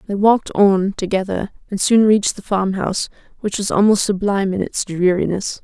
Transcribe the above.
They walked on together and soon reached the farmhouse, which was almost sublime in its dreariness.